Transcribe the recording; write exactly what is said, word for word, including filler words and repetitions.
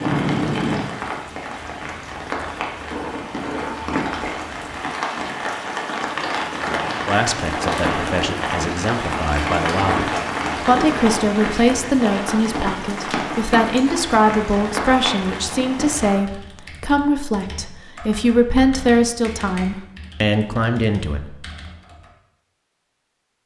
Aspects of that profession as exemplified by the large. Monte Cristo replaced the notes in his pocket with that indescribable expression which seemed to say, "Come reflect. If you repent, there is still time," and climbed into it.